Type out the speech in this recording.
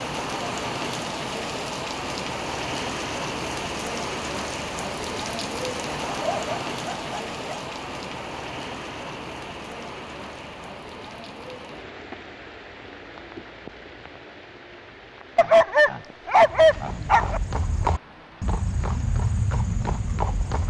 (no speech)